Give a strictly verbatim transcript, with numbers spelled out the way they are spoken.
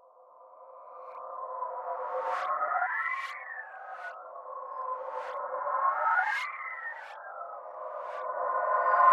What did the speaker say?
(no speech)